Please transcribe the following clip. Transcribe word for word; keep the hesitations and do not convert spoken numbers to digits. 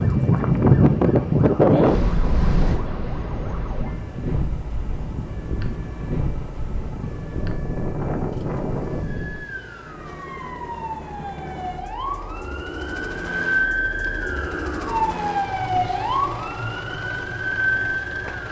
(no speech)